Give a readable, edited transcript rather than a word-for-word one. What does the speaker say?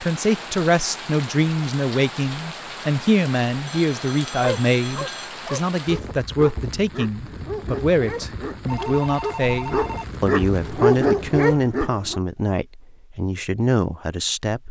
Turn safe to rest, no dreams, no waking, And here, man, here's the wreath I've made. 'Tis not a gift that's worth the taking, But wear it, and it will not fade. All of you have hunted the coon and 'possum at night, and you should know how to step